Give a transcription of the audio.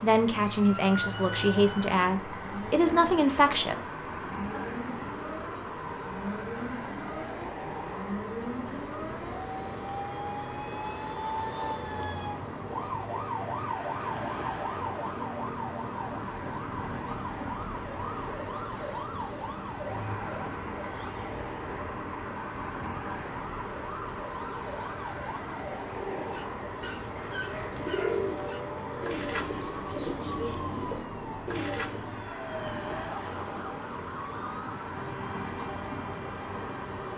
Then, catching his anxious look, she hastened to add, "It is nothing infectious."